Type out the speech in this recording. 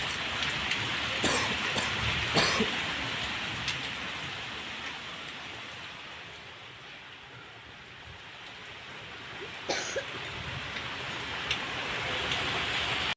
(no speech)